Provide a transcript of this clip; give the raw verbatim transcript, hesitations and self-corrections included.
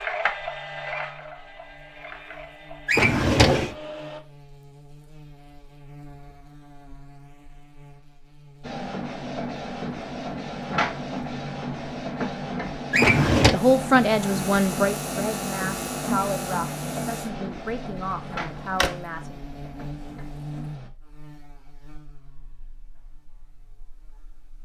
The whole front edge was one bright red mass of solid rock, effectively breaking off from the towering mass.